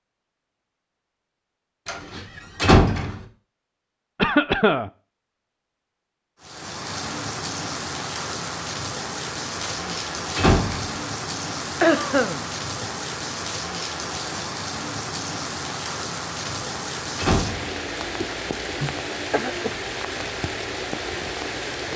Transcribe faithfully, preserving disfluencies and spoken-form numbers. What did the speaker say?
(no speech)